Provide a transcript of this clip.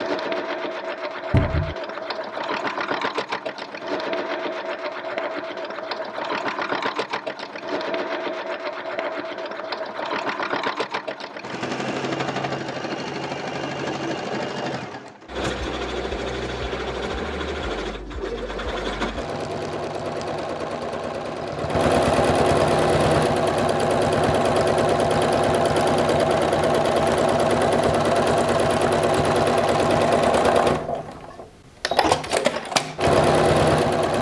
(no speech)